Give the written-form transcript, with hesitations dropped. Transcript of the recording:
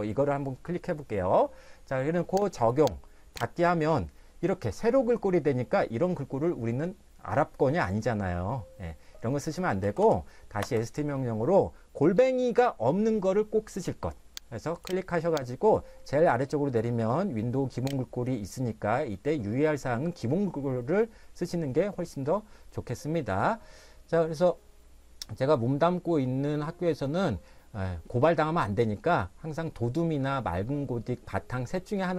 이거를 한번 클릭해 볼게요. 자, 해놓고 적용 닫기 하면 이렇게 세로 글꼴이 되니까 이런 글꼴을 우리는 아랍권이 아니잖아요. 예, 이런 거 쓰시면 안 되고 다시 ST 명령으로 골뱅이가 없는 거를 꼭 쓰실 것. 그래서 클릭하셔가지고 제일 아래쪽으로 내리면 윈도우 기본 글꼴이 있으니까 이때 유의할 사항은 기본 글꼴을 쓰시는 게 훨씬 더 좋겠습니다. 자, 그래서 제가 몸담고 있는 학교에서는 고발당하면 안 되니까 항상 도둠이나 맑은 고딕, 바탕 셋 중에 하나